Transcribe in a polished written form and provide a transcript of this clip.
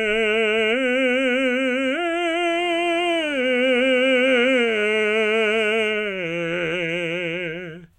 (no speech)